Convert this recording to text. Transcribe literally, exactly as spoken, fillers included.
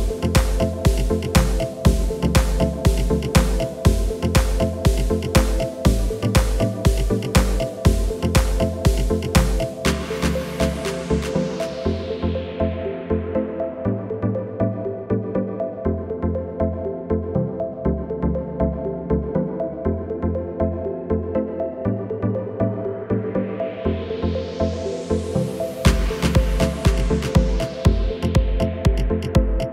(no speech)